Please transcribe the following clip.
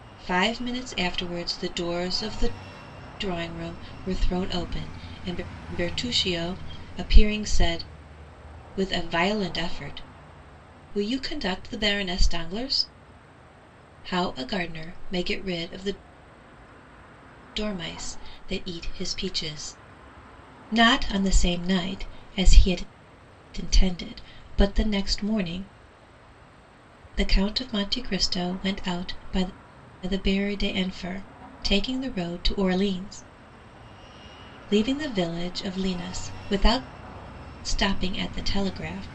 5 minutes afterwards the doors of the drawing-room were thrown open, and Bertuccio, appearing, said, with a violent effort, "Will you conduct the Baroness Danglars?" How a Gardener may get rid of the dormice that eat his peaches. Not on the same night as he had intended, but the next morning, the Count of Monte Cristo went out by the Barrière d'Enfer, taking the road to Orleans, leaving the village of Linas without stopping at the telegraph.